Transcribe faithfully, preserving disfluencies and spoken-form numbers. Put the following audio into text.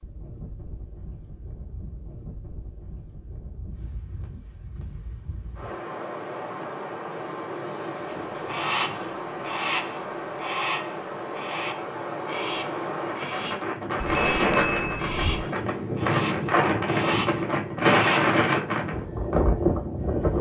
(no speech)